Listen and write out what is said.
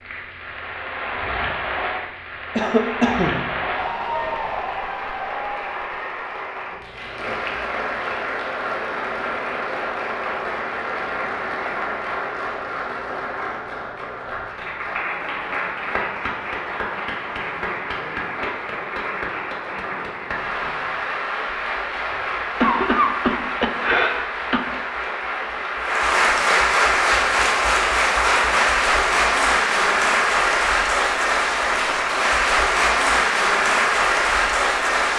(no speech)